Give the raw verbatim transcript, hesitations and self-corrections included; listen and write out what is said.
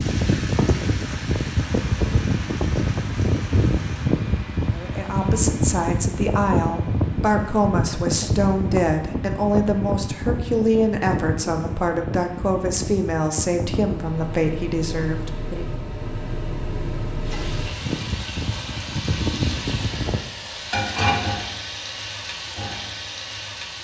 At opposite sides of the aisle, Bart Comas was stone dead, and only the most Herculean efforts on the part of Darkova's females saved him from the fate he deserved.